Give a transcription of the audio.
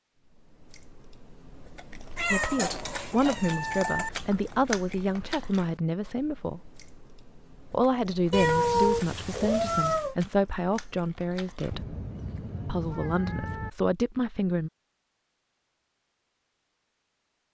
They appeared, one of whom was Drebber, and the other was a young chap whom I had never seen before. All I had to do then was to do as much for Sanderson, and so pay off John Ferrier's debt. Puzzle the Londoners, so I dipped my finger in